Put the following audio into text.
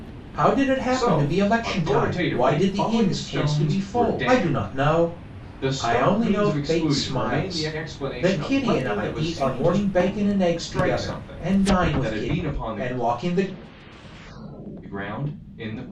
How did it happen to be election time? Why did the inns tend to be full? I do not know. I only know fate smiles. Then Kitty and I eat our morning bacon and eggs together, and dine with Kitty, and walk in the ground in the